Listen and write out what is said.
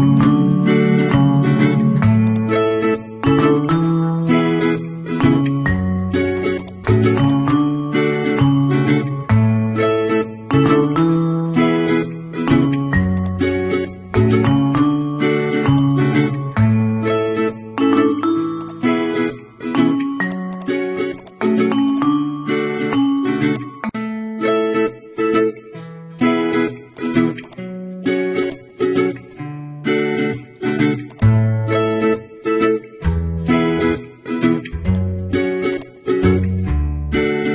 (no speech)